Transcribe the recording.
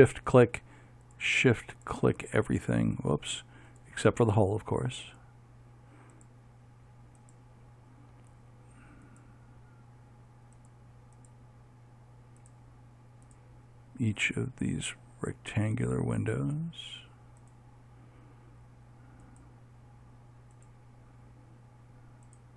shift click everything. Whoops, except for the hull, of course. Each of these rectangular windows.